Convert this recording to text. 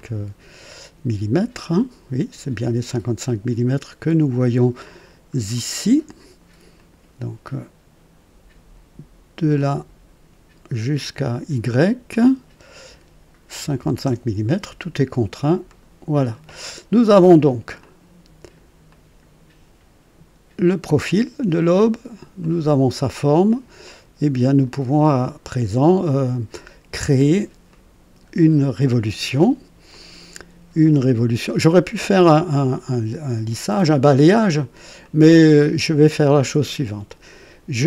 mm. Hein. Oui, c'est bien les 55 mm que nous voyons ici. Donc, de là jusqu'à Y, 55 mm, tout est contraint. Voilà. Nous avons donc le profil de l'aube, nous avons sa forme. Eh bien, nous pouvons à présent créer une révolution. J'aurais pu faire un lissage, un balayage, mais je vais faire la chose suivante.